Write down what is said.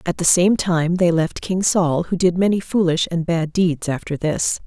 At the same time they left King Saul, who did many foolish and bad deeds after this.